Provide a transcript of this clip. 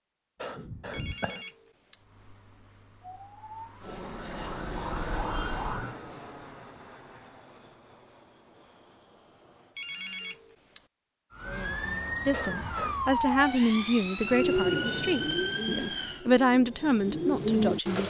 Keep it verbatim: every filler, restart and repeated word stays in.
Distance, as to have him in view the greater part of the street. But I am determined not to dodge him.